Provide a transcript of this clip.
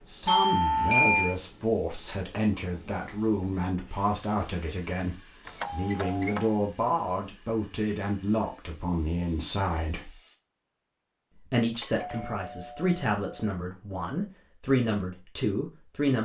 Some murderous force had entered that room and passed out of it again, leaving the door barred, bolted, and locked upon the inside. And each set comprises 3 tablets numbered 1, 3 numbered 2, 3 numbered